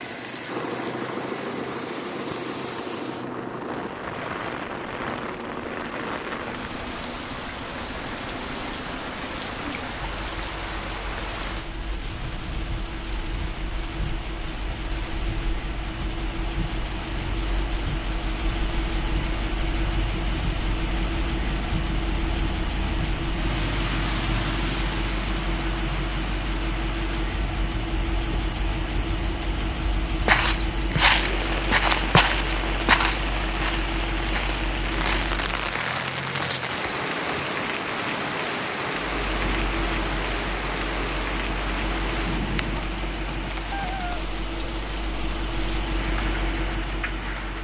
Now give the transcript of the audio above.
(no speech)